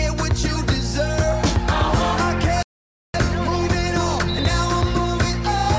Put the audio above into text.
(no speech)